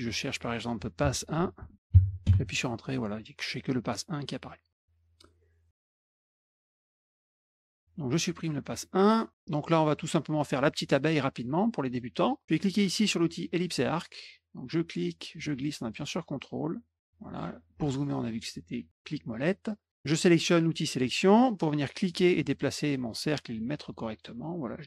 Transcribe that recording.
je cherche par exemple passe 1, j'appuie sur entrée, voilà, je n'ai que le passe 1 qui apparaît. Donc je supprime le passe 1. Donc là on va tout simplement faire la petite abeille rapidement pour les débutants. Je vais cliquer ici sur l'outil ellipse et arc. Donc je clique, je glisse en appuyant sur CTRL. Voilà. Pour zoomer on a vu que c'était clic molette. Je sélectionne l'outil sélection pour venir cliquer et déplacer mon cercle et le mettre correctement. Voilà,